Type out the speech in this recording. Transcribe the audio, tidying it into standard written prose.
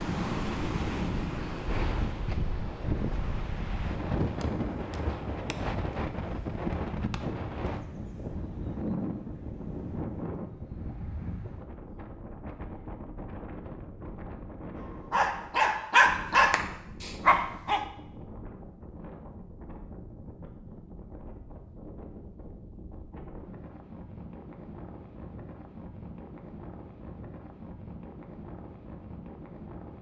(no speech)